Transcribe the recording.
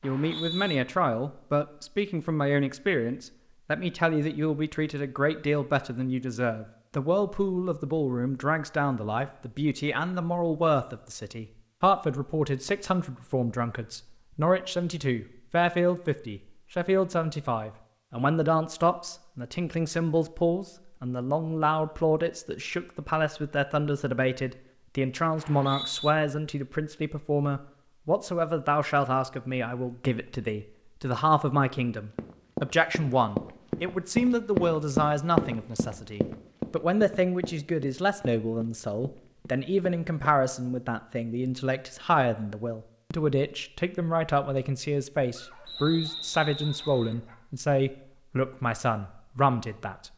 You'll meet with many a trial, but speaking from my own experience, let me tell you that you will be treated a great deal better than you deserve. The whirlpool of the ballroom drags down the life, the beauty and the moral worth of the city. Hertford reported 600 reformed drunkards, Norwich 72, Fairfield 50, Sheffield 75. And when the dance stops, and the tinkling cymbals pause, and the long loud plaudits that shook the palace with their thunders had abated, the entranced monarch swears unto the princely performer, "Whatsoever thou shalt ask of me, I will give it to thee, to the half of my kingdom." Objection 1. It would seem that the will desires nothing of necessity. But when the thing which is good is less noble than the soul, then even in comparison with that thing the intellect is higher than the will. Into a ditch, take them right up where they can see his face, bruised, savage and swollen, and say, "Look, my son, rum did that."